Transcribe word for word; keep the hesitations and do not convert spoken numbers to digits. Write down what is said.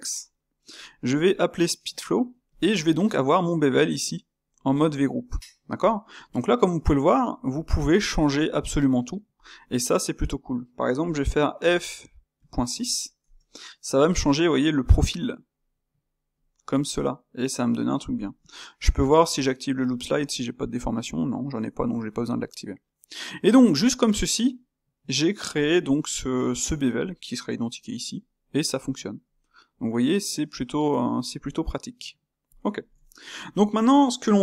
max. Je vais appeler speedflow, et je vais donc avoir mon bevel ici, en mode vgroup. D'accord? Donc là, comme vous pouvez le voir, vous pouvez changer absolument tout, et ça c'est plutôt cool. Par exemple, je vais faire f point six, ça va me changer, vous voyez, le profil, comme cela, et ça va me donner un truc bien. Je peux voir si j'active le loop slide, si j'ai pas de déformation, non, j'en ai pas, donc j'ai pas besoin de l'activer. Et donc, juste comme ceci, j'ai créé donc ce, ce bevel, qui sera identifié ici, et ça fonctionne. Donc vous voyez, c'est plutôt, euh, c'est plutôt pratique. Ok. Donc maintenant, ce que l'on